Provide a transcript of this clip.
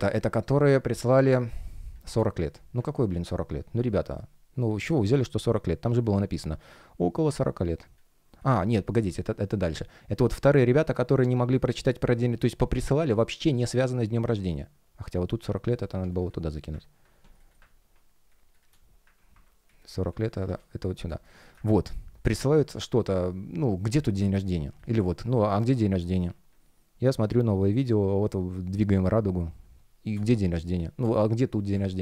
Это которые прислали 40 лет. Ну какой, блин, 40 лет? Ну, ребята, ну с чего вы взяли, что 40 лет? Там же было написано около 40 лет. А, нет, погодите, это дальше. Это вот вторые ребята, которые не могли прочитать про день, то есть поприсылали вообще не связанное с днем рождения. Хотя вот тут 40 лет, это надо было туда закинуть. 40 лет, это вот сюда. Вот, присылают что-то, ну, где тут день рождения? Или вот, ну, а где день рождения? Я смотрю новое видео, вот двигаем радугу. И где день рождения? Ну, а где тут день рождения?